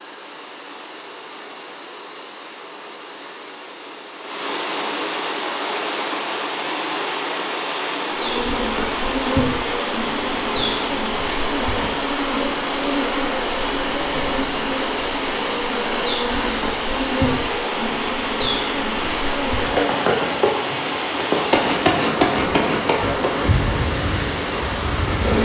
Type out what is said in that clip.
(no speech)